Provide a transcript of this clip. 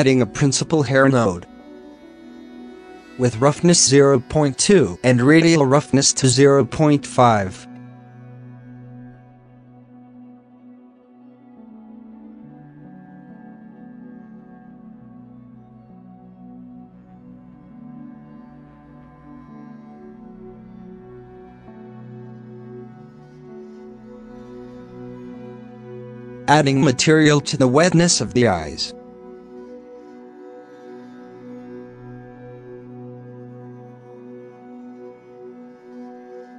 adding a principal hair node. With roughness 0.2 and radial roughness to 0.5. Adding material to the wetness of the eyes.